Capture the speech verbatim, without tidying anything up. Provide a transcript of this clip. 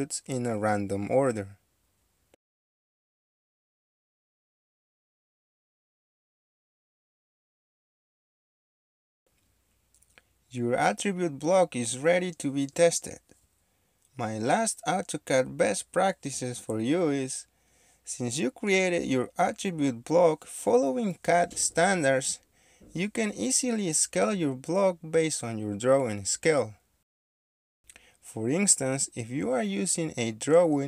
in a random order. Your attribute block is ready to be tested. My last AutoCAD best practices for you is, since you created your attribute block following C A D standards, you can easily scale your block based on your drawing scale. For instance, if you are using a drawing